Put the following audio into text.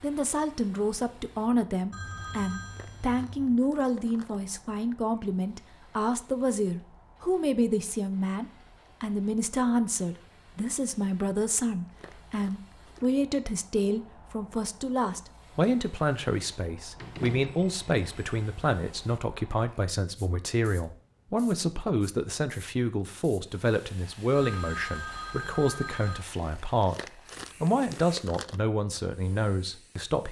Then the Sultan rose up to honor them and, thanking Nur al-Din for his fine compliment, asked the Wazir, "Who may be this young man?" And the minister answered, "This is my brother's son," and related his tale from first to last. By interplanetary space, we mean all space between the planets not occupied by sensible material. One would suppose that the centrifugal force developed in this whirling motion would cause the cone to fly apart. And why it does not, no one certainly knows. To stop